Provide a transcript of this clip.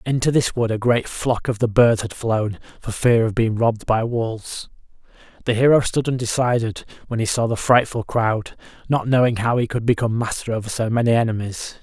Into this wood a great flock of the birds had flown, for fear of being robbed by wolves. The hero stood undecided when he saw the frightful crowd, not knowing how he could become master over so many enemies.